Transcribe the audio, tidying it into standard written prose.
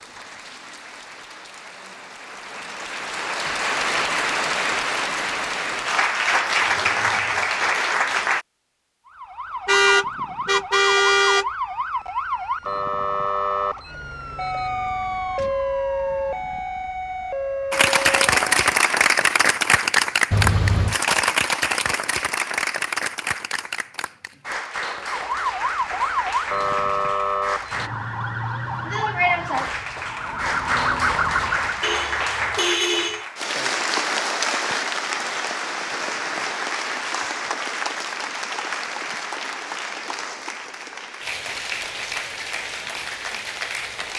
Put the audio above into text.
(no speech)